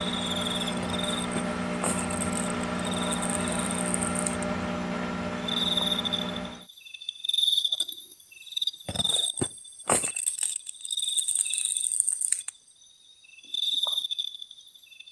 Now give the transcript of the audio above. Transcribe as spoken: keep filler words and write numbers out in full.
(no speech)